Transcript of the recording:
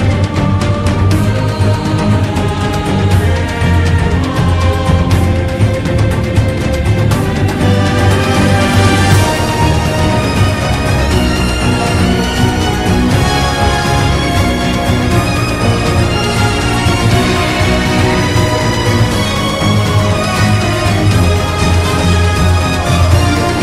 (no speech)